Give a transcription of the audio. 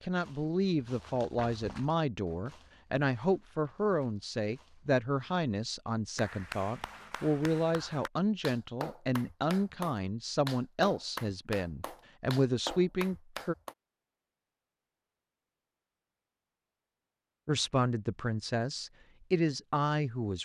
cannot believe the fault lies at my door, and I hope for her own sake that Her Highness, on second thought, will realize how ungentle and unkind someone else has been, and with a sweeping responded the princess, "It is I who was